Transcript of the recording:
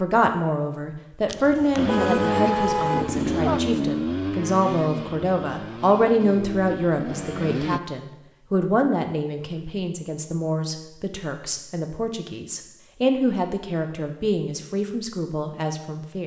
Forgot, moreover, that Ferdinand had at the head of his armies a tried chieftain, Gonzalvo of Cordova, already known throughout Europe as the Great Captain, who had won that name in campaigns against the Moors, the Turks, and the Portuguese, and who had the character of being as free from scruple as from fear.